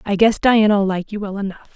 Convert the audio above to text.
I guess Diana'll like you well enough.